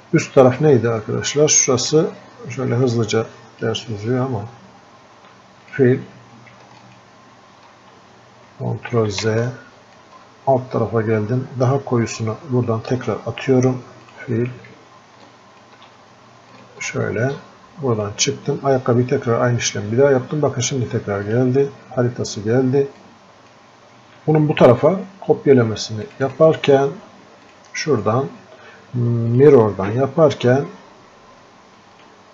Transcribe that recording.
Üst taraf neydi arkadaşlar? Şurası, şöyle hızlıca ders uzuyor ama fiil, Ctrl Z, alt tarafa geldim. Daha koyusunu buradan tekrar atıyorum. Fiil, şöyle buradan çıktım. Ayakkabıyı tekrar aynı işlemi bir daha yaptım. Bakın şimdi tekrar geldi. Haritası geldi. Bunun bu tarafa kopyalemesini yaparken şuradan mirror'dan yaparken